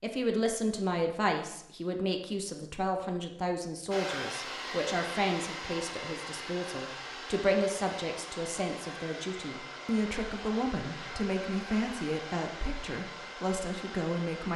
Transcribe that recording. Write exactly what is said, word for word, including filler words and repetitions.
If he would listen to my advice, he would make use of the twelve hundred thousand soldiers, which our friends have placed at his disposal, to bring his subjects to a sense of their duty. A trick of the woman, to make me fancy it a picture, lest I should go and make my